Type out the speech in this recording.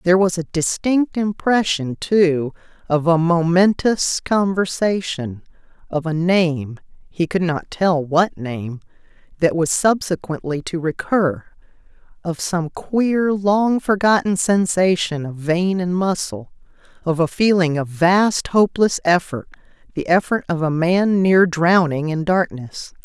There was a distinct impression, too, of a momentous conversation, of a name, he could not tell what name, that was subsequently to recur, of some queer, long-forgotten sensation of vein and muscle, of a feeling of vast, hopeless effort, the effort of a man near drowning in darkness.